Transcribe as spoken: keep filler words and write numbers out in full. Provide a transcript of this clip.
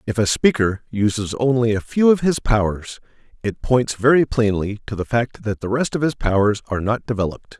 If a speaker uses only a few of his powers, it points very plainly to the fact that the rest of his powers are not developed.